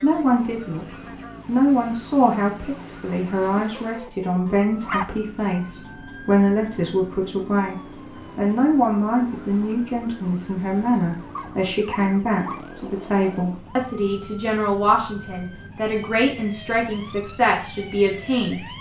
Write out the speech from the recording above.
No one did look. No one saw how pitifully her eyes rested on Ben's happy face when the letters were put away, and no one minded the new gentleness in her manner as she came back to the table. To General Washington that a great and striking success should be obtained